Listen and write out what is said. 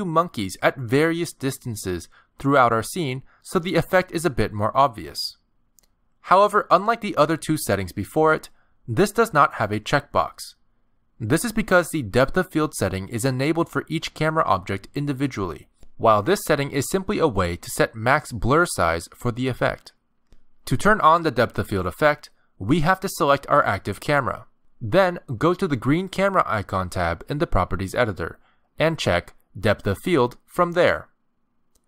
monkeys at various distances throughout our scene, so the effect is a bit more obvious. However, unlike the other two settings before it, this does not have a checkbox. This is because the depth of field setting is enabled for each camera object individually, while this setting is simply a way to set max blur size for the effect. To turn on the depth of field effect, we have to select our active camera. Then go to the green camera icon tab in the Properties editor and check Depth of Field from there.